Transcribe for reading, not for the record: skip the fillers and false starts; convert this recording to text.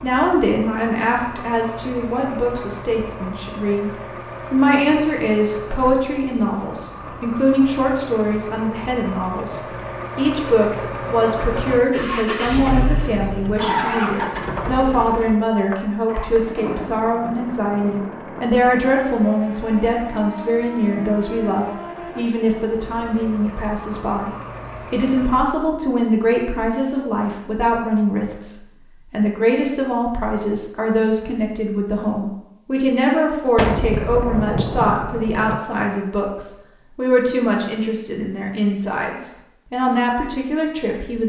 Now and then I am asked as to what books a statesman should read, and my answer is poetry and novels, including short stories under the head of novels. Each book was procured because someone of the family wished to read it. No father and mother can hope to escape sorrow and anxiety, and there are dreadful moments when death comes very near those we love, even if for the time being it passes by. It is impossible to win the great prizes of life without running risks, and the greatest of all prizes are those connected with the home. We can never afford to take overmuch thought for the outsides of books. We were too much interested in their insides. And on that particular trip he would